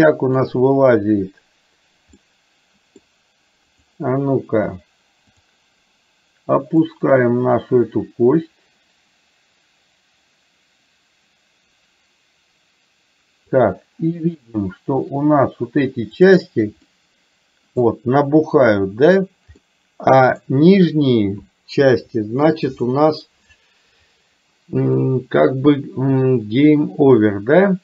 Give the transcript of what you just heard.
Як у нас вылазит? А ну-ка. Опускаем нашу эту кость. Так, и видим, что у нас вот эти части вот набухают, да? А нижние части, значит, у нас как бы game over, да?